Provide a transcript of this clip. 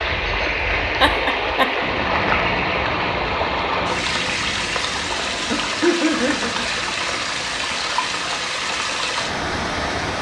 (no speech)